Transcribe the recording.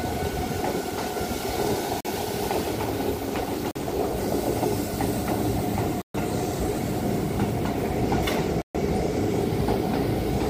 (no speech)